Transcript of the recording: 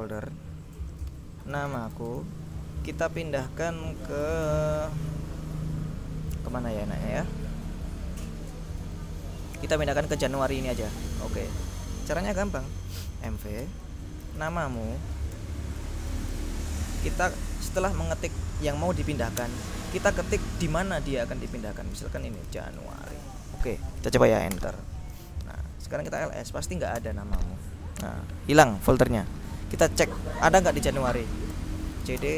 folder namaku, kita pindahkan ke kemana ya enaknya ya, kita pindahkan ke Januari ini aja. Oke, caranya gampang. MV namamu, kita setelah mengetik yang mau dipindahkan, kita ketik di mana dia akan dipindahkan. Misalkan ini Januari. Oke, kita coba ya, enter. Nah, sekarang kita ls, pasti nggak ada namamu. Nah, hilang foldernya. Kita cek ada nggak di Januari. CD